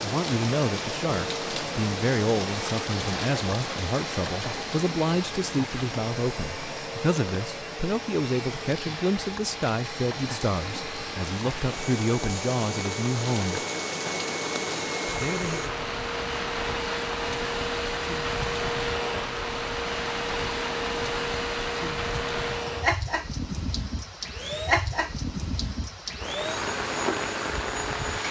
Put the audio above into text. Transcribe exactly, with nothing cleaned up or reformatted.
I want you to know that the shark, being very old and suffering from asthma and heart trouble, was obliged to sleep with his mouth open. Because of this, Pinocchio was able to catch a glimpse of the sky filled with stars as he looked up through the open jaws of his new home. There they had